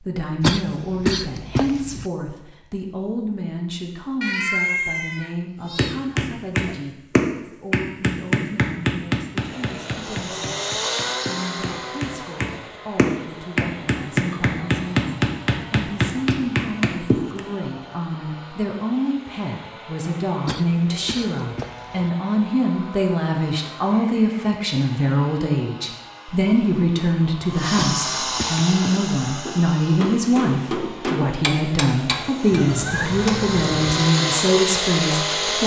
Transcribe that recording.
The Daimio ordered that henceforth the old man should call himself by the name of Kanazaka-jiji, or the old man who makes the Chinese people listen, and that henceforth all were to recognize him by his name, and he sent him home with great honor. Their only pet was a dog named Shira, and on him they lavished all the affection of their old age. Then he returned to the house, telling no one, not even his wife, what he had done. Of these, the beautiful lilies in the Soda Springs